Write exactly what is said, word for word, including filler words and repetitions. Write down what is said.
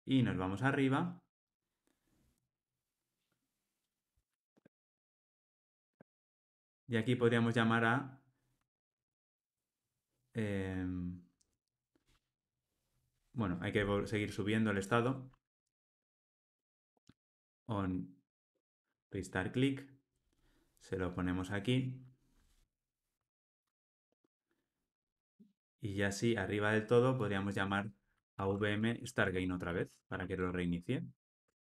y nos vamos arriba. Y aquí podríamos llamar a eh, bueno, hay que seguir subiendo el estado. On Restart Click, se lo ponemos aquí. Y ya así, arriba del todo, podríamos llamar a V M Start Gain otra vez, para que lo reinicie.